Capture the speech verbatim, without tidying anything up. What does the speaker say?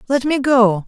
Let me go.